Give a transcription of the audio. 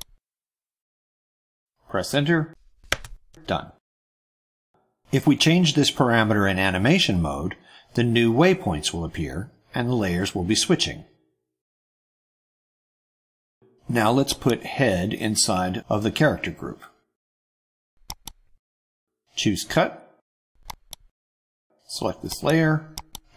Press Enter. Done. If we change this parameter in animation mode, the new waypoints will appear and the layers will be switching. Now let's put head inside of the character group. Choose Cut. Select this layer